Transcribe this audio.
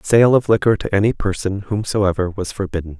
Sale of liquor to any person whomsoever was forbidden.